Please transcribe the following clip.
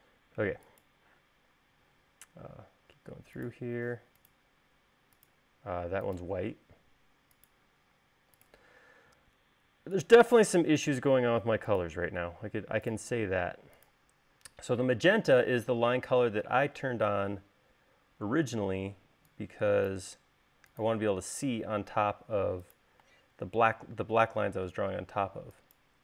Okay. Keep going through here. That one's white. There's definitely some issues going on with my colors right now. I can say that. So the magenta is the line color that I turned on originally because I want to be able to see on top of the black lines I was drawing on top of.